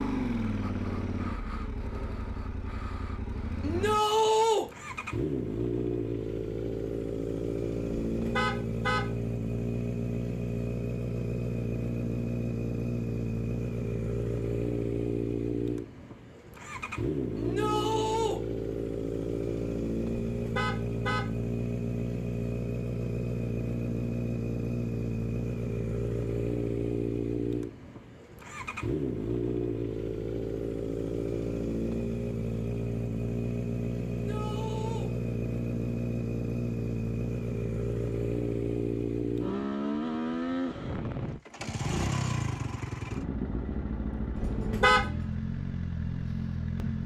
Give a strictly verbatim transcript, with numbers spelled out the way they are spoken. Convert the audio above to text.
No! No!